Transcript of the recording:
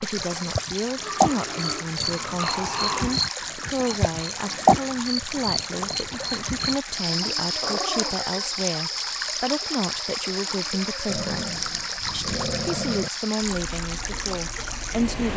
If he does not yield, do not enter into a conference with him. Go away, after telling him politely that you think you can obtain the article cheaper elsewhere, but if not, that you will give him the preference. He salutes them on leaving as before, and never